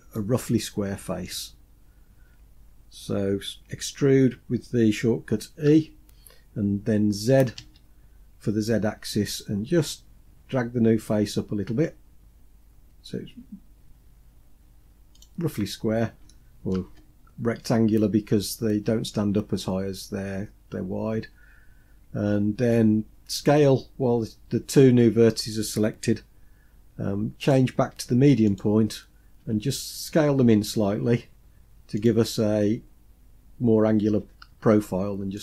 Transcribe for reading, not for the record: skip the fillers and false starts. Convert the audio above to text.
a roughly square face. So extrude with the shortcut E and then Z for the Z axis, and just drag the new face up a little bit so it's roughly square or rectangular, because they don't stand up as high as they're wide. And then scale while the two new vertices are selected, change back to the median point and just scale them in slightly to give us a more angular profile than just